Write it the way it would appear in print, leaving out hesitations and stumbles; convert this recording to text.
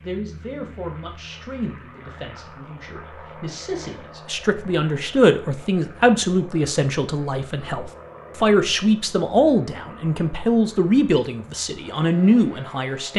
There is therefore much strain in the defense of nature. Necessities, strictly understood, are things absolutely essential to life and health. Fire sweeps them all down and compels the rebuilding of the city on a new and higher standard.